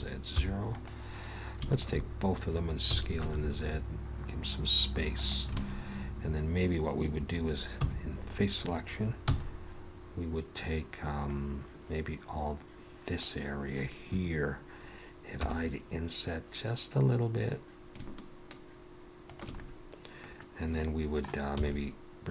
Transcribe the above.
Z0. Let's take both of them and scale in the Z, give them some space. And then maybe what we would do is in face selection, we would take maybe all this area here, hit I to inset just a little bit, and then we would maybe